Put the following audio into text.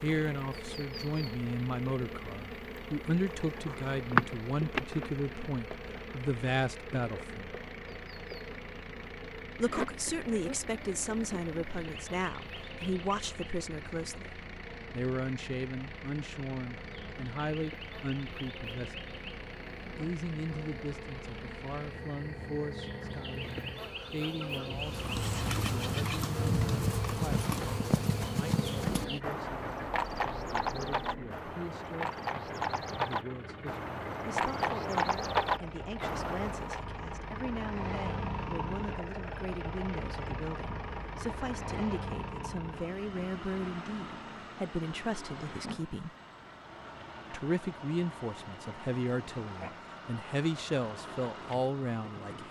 Here an officer joined me in my motor car, who undertook to guide me to one particular point of the vast battlefield. Lecoq certainly expected some sign of repugnance now, and he watched the prisoner closely. They were unshaven, unshorn, and highly unprepossessing, gazing into the distance of the far-flung forest sky, fading on all His thoughtful air and the anxious glances he cast every now and then toward one of the little grated windows of the building sufficed to indicate that some very rare bird indeed had been entrusted to his keeping. Terrific reinforcements of heavy artillery and heavy shells fell all round like